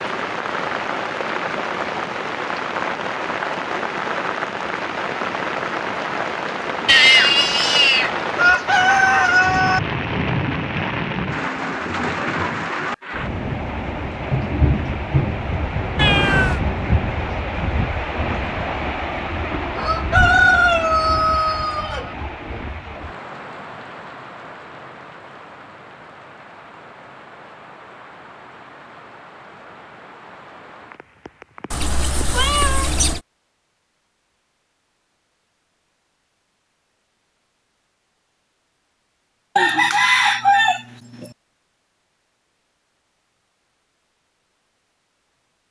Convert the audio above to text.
(no speech)